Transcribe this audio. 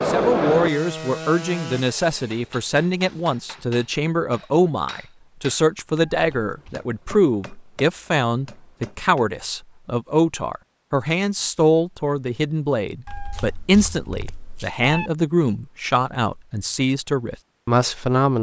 Several warriors were urging the necessity for sending at once to the chamber of Omai to search for the dagger that would prove, if found, the cowardice of O Tar. Her hands stole toward the hidden blade, but instantly the hand of the groom shot out and seized her wrist. Most phenomenal.